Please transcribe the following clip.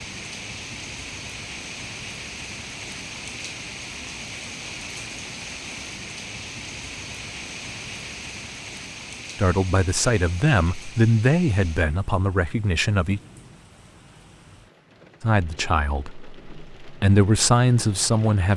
Startled by the sight of them than they had been upon the recognition of each side the child, and there were signs of someone having